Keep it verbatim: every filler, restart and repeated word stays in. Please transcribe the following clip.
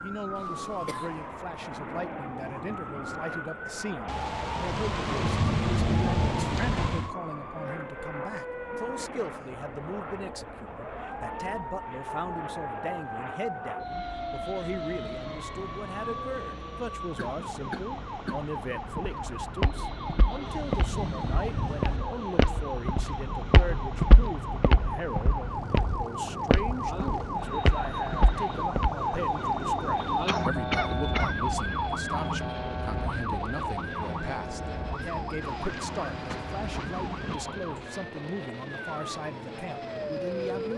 He no longer saw the brilliant flashes of lightning that at intervals lighted up the scene, nor heard the voices of his companions frantically calling upon him to come back. So skillfully had the move been executed that Tad Butler found himself dangling head down before he really understood what had occurred. Such was our simple, uneventful existence until the summer night when an unlooked-for incident occurred which proved to be the herald of those strange doings which I have taken up my pen to describe. Everybody looked and listened with astonishment, comprehending nothing of what passed. Tad gave a quick start as a flash of lightning disclosed something moving on the far side of the camp within the avenue.